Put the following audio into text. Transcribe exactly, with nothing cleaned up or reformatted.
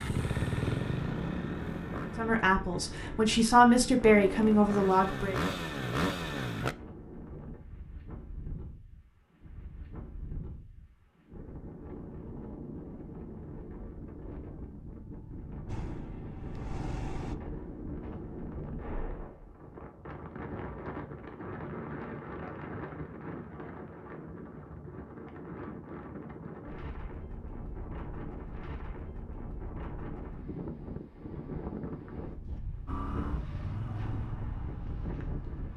Summer apples when she saw Mister Barry coming over the log bridge.